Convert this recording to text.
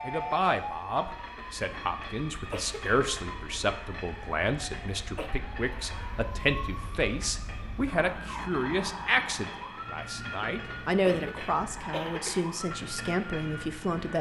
Hey, goodbye, Bob, said Hopkins with a scarcely perceptible glance at Mr. Pickwick's attentive face. We had a curious accident last night. I know that a cross cow would soon send you scampering if you flaunted that